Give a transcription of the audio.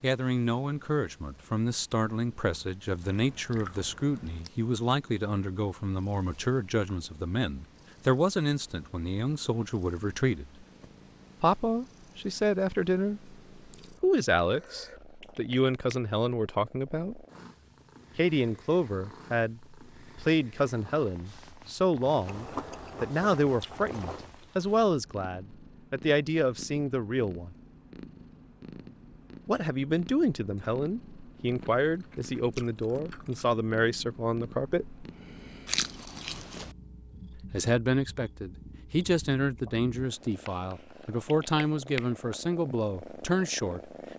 gathering no encouragement from this startling presage of the nature of the scrutiny he was likely to undergo from the more mature judgments of the men, there was an instant when the young soldier would have retreated. "Papa," she said after dinner, "who is Alex that you and Cousin Helen were talking about?" Katy and Clover had played Cousin Helen so long that now they were frightened as well as glad at the idea of seeing the real one. "What have you been doing to them, Helen?" he inquired as he opened the door and saw the merry circle on the carpet. As had been expected, he just entered the dangerous defile, and before time was given for a single blow, turned short